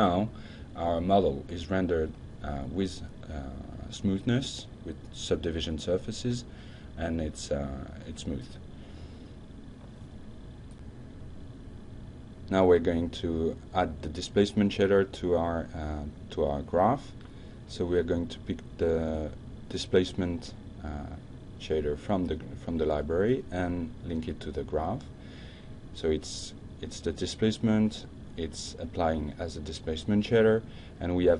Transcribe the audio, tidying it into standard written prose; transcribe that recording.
Now our model is rendered with smoothness, with subdivision surfaces, and it's smooth. Now we're going to add the displacement shader to our graph. So we are going to pick the displacement shader from the library and link it to the graph. So it's the displacement. It's applying as a displacement shader, and we have